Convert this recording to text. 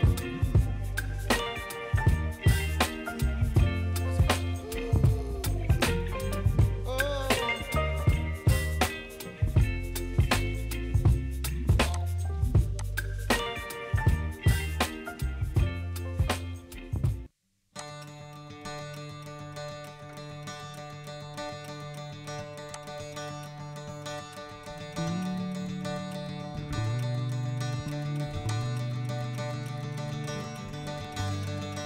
(no speech)